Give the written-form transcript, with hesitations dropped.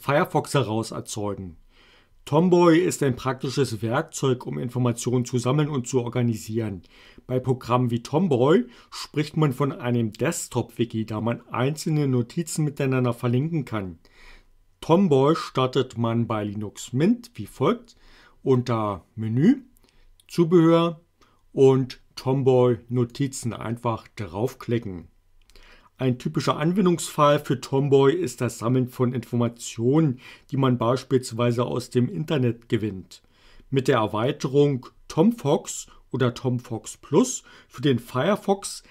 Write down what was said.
Firefox heraus erzeugen. Tomboy ist ein praktisches Werkzeug, um Informationen zu sammeln und zu organisieren. Bei Programmen wie Tomboy spricht man von einem Desktop-Wiki, da man einzelne Notizen miteinander verlinken kann. Tomboy startet man bei Linux Mint wie folgt: unter Menü, Zubehör und Tomboy Notizen einfach draufklicken. Ein typischer Anwendungsfall für Tomboy ist das Sammeln von Informationen, die man beispielsweise aus dem Internet gewinnt. Mit der Erweiterung Tomfox oder Tomfox Plus für den Firefox